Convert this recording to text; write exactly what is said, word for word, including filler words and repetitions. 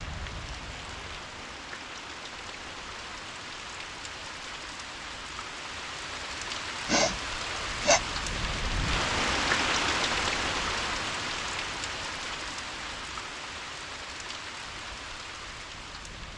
(no speech)